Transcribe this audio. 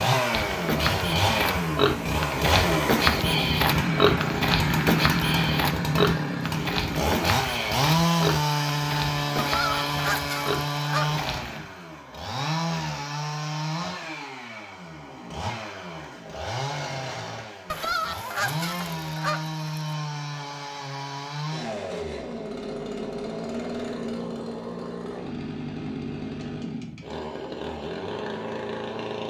(no speech)